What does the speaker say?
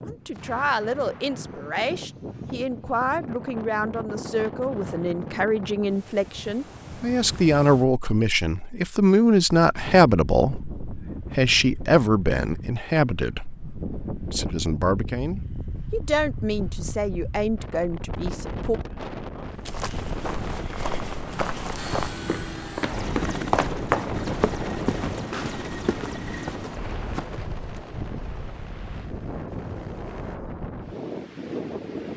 "Want to try a little inspiration?" he inquired, looking round on the circle with an encouraging inflection. "I ask the Honourable Commission, if the moon is not habitable, has she ever been inhabited? Citizen Barbicane?" "You don't mean to say you ain't going to be support..."